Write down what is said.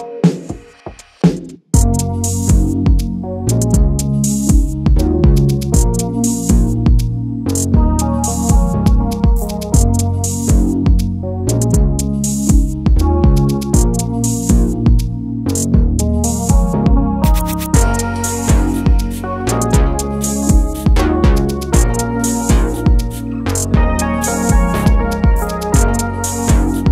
(no speech)